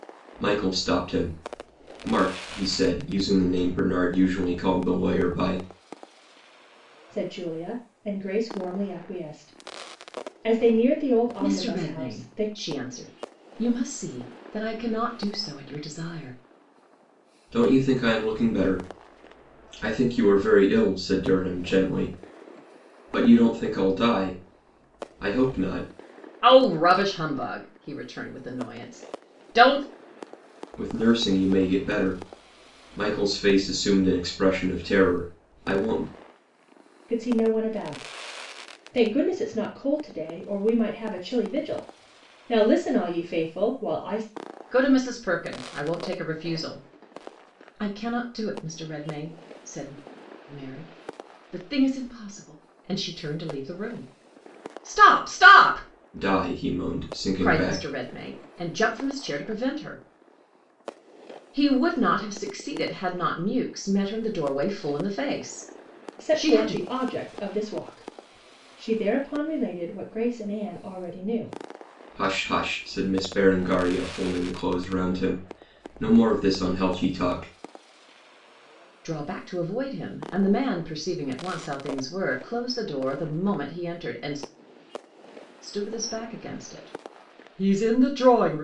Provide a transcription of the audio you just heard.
Michael stopped him. "Mark," he said, using the name Bernard usually called the lawyer by, said Julia, and Grace warmly acquiesced. As they neared the old omnibus house, she answered, "You must see that I cannot do so at your desire." "Don't you think I am looking better?" "I think you are very ill," said Durham gently. "But you don't think I'll die?" "I hope not." "Oh, rubbish humbug," he returned with annoyance. "Don't—" "With nursing you may get better." Michael's face assumed an expression of terror. "I won't." Could see no one about. "Thank goodness it's not cold today, or we might have a chilly vigil. Now listen, all you faithful, while I—" "Go to Mrs. Perkin. I won't take a refusal." "I cannot do it, Mr. Redmain," said Mary. "The thing is impossible." And she turned to leave the room. "Stop! Stop!" "Die," he moaned, sinking back. Cried Mr. Redmain, and jumped from his chair to prevent her. He would not have succeeded had not Mewks met her in the doorway full in the face. Such was the object of this walk. She thereupon related what Grace and Anne already knew. "Hush, hush," said Miss Berengaria, folding the clothes round him. "No more of this unhealthy talk." Draw back to avoid him, and the man, perceiving at once how things were, closed the door the moment he entered, and stood with his back against it. "He's in the drawing room."